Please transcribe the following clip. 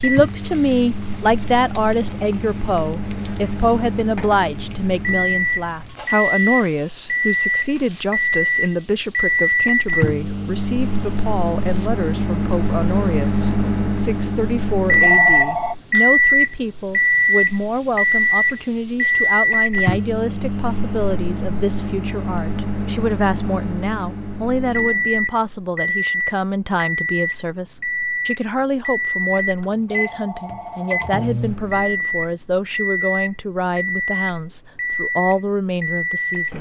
He looks to me like that artist Edgar Poe, if Poe had been obliged to make millions laugh. How Honorius, who succeeded Justus in the bishopric of Canterbury, received the pall and letters from Pope Honorius, 634 AD. No three people would more welcome opportunities to outline the idealistic possibilities of this future art. She would have asked Morton now, only that it would be impossible that he should come in time to be of service. She could hardly hope for more than one day's hunting, and yet that had been provided for as though she were going to ride with the hounds through all the remainder of the season.